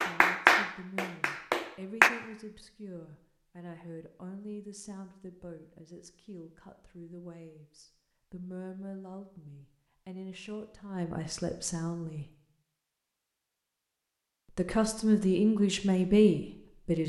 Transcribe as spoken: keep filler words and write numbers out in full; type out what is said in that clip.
I looked at the moon. Everything was obscure, and I heard only the sound of the boat as its keel cut through the waves. The murmur lulled me, and in a short time I slept soundly. The custom of the English may be, but it